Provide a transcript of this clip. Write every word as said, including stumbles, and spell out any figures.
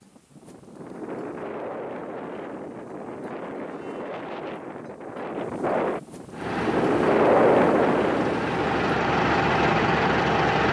(no speech)